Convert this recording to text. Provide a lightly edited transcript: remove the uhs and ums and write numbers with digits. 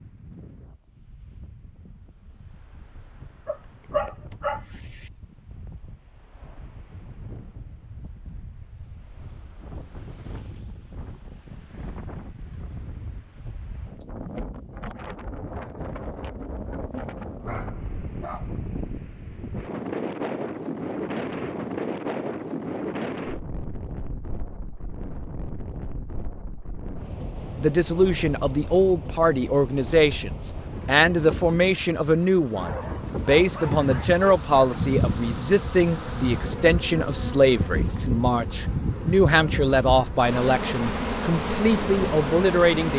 The dissolution of the old party organizations and the formation of a new one based upon the general policy of resisting the extension of slavery. In March, New Hampshire led off by an election completely obliterating the